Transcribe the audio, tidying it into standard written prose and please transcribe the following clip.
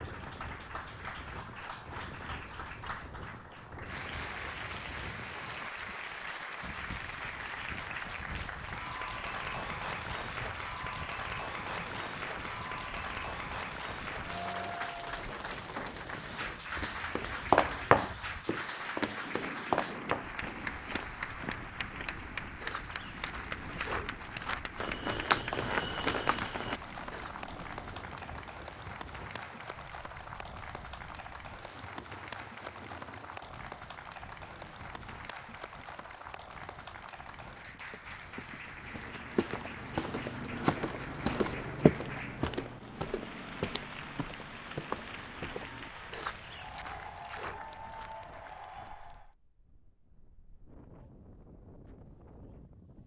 (no speech)